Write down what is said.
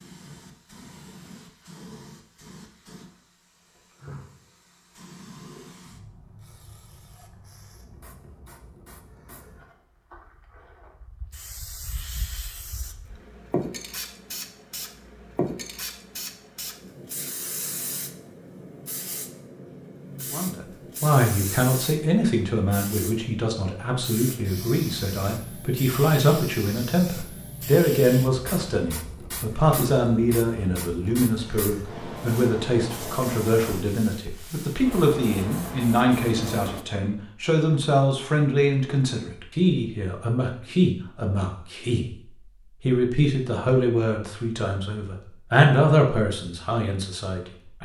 Why, you cannot say anything to a man with which he does not absolutely agree, said I, but he flies up at you in a temper. There again was Custany, a partisan leader in a voluminous peruke, and with a taste for controversial divinity. But the people of the inn, in 9 cases out of 10, show themselves friendly and considerate. A marquis. He repeated the holy word 3 times over. And other persons high in society.